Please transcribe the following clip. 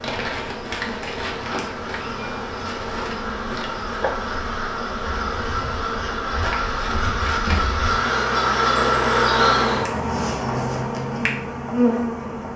(no speech)